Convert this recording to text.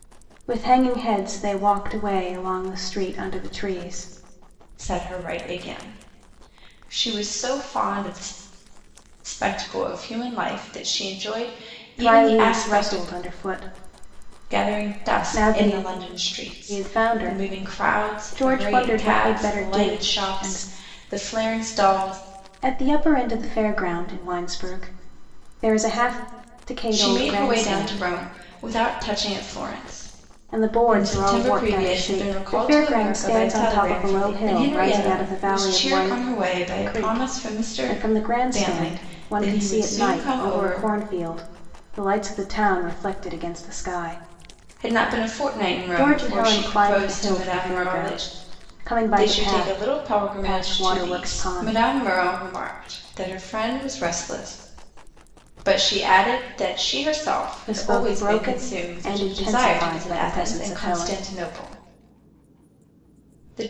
With hanging heads they walked away along the street under the trees. Set her right again. She was so fond of the spectacle of human life that she enjoyed even the aspect of underfoot. Gathering dust in the London streets, he had found her. The moving crowds, George wondered what he'd better do, shops, the flaring stalls. At the upper end of the fairground in Winesburg, there is a half-decayed old grandstand. She made her way down to Rome without touching at Florence. And the boards are all worked out of shape. The fairground stands on top of a low hill rising out of the valley of White on her way by a promise from Mr. And from the grandstand, one can see at night over a cornfield, the lights of the town reflected against the sky. Had not been a fortnight in Rome before she proposed to Madame Moreau. Coming by the path, take a little pilgrimage to Waterworks Pond. Madame Moreau remarked that her friend was restless, but she added that she herself had always been consumed with a desire to visit Athens and Constantinople. The